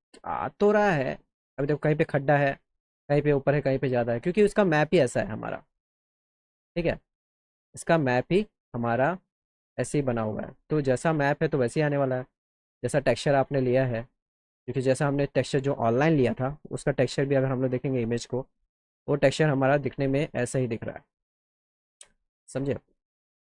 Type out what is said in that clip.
आ तो रहा है। अभी देखो कहीं पे खड्डा है, कहीं पे ऊपर है, कहीं पे ज़्यादा है, क्योंकि उसका मैप ही ऐसा है हमारा। ठीक है, इसका मैप ही हमारा ऐसे ही बना हुआ है। तो जैसा मैप है तो वैसे ही आने वाला है, जैसा टेक्सचर आपने लिया है। क्योंकि जैसा हमने टेक्सचर जो ऑनलाइन लिया था उसका टेक्सचर भी अगर हम लोग देखेंगे इमेज को, वो टेक्सचर हमारा दिखने में ऐसा ही दिख रहा है, समझे।